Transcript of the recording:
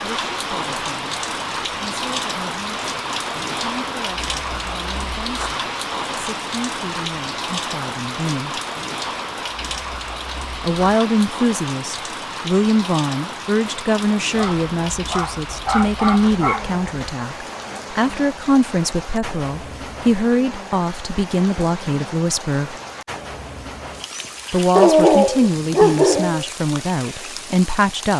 A wild enthusiast, William Vaughan urged Governor Shirley of Massachusetts to make an immediate counterattack. After a conference with Pepperrell, he hurried off to begin the blockade of Louisbourg. The walls were continually being smashed from without and patched up